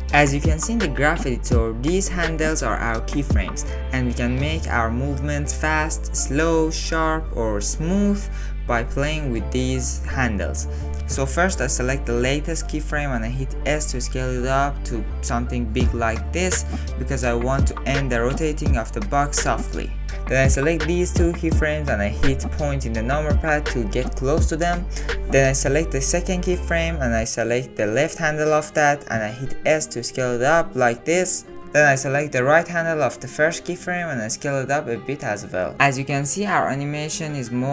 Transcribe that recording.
As you can see in the graph editor, these handles are our keyframes, and we can make our movements fast, slow, sharp, or smooth by playing with these handles. So first I select the latest keyframe and I hit S to scale it up to something big like this, because I want to end the rotating of the box softly. Then I select these two keyframes and I hit point in the number pad to get close to them. Then I select the second keyframe and I select the left handle of that and I hit S to scale it up like this. Then I select the right handle of the first keyframe and I scale it up a bit as well. As you can see, our animation is more